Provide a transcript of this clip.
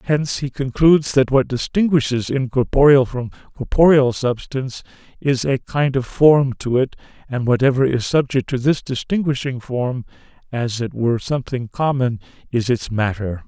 Hence, he concludes that what distinguishes incorporeal from corporeal substance is a kind of form to it, and whatever is subject to this distinguishing form, as it were something common, is its matter.